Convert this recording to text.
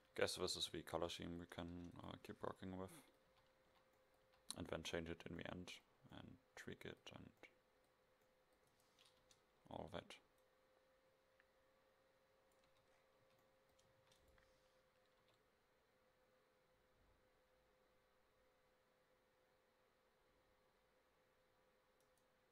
Guess this is the color scheme we can keep working with. And then change it in the end and tweak it and all that.